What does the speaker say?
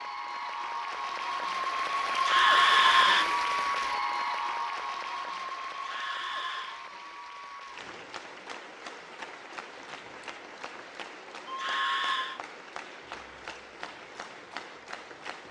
(no speech)